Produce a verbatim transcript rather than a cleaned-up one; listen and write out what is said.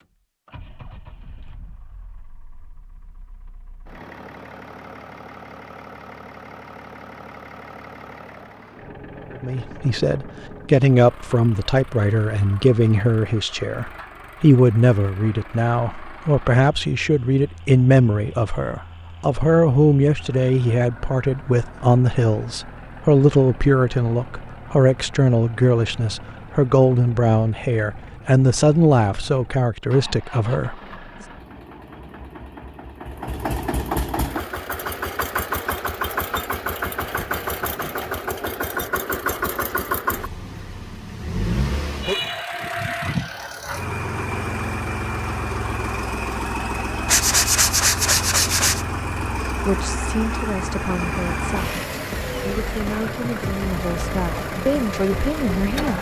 Me, he said, getting up from the typewriter and giving her his chair. He would never read it now, or perhaps he should read it in memory of her, of her whom yesterday he had parted with on the hills, her little Puritan look, her external girlishness, her golden brown hair, and the sudden laugh so characteristic of her. Which seemed to rest upon the hill itself, and with the mountain of green of her sky, waiting for the pin in her hand.